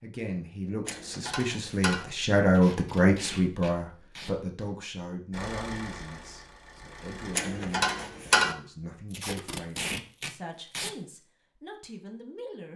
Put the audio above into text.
Again, he looked suspiciously at the shadow of the great sweetbriar, but the dog showed no uneasiness. So Edward knew there was nothing to be afraid of. Such things, not even the miller